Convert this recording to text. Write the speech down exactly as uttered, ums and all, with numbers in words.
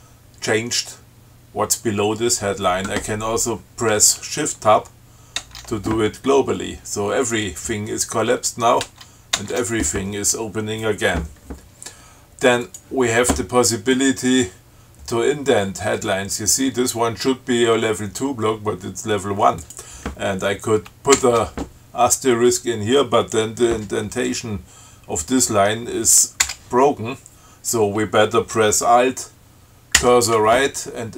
changed what's below this headline, I can also press Shift Tab to do it globally. So everything is collapsed now and everything is opening again. Then we have the possibility to indent headlines. You see, this one should be a level two block, but it's level one. And I could put a asterisk in here, but then the indentation of this line is broken. So we better press Alt, cursor right, and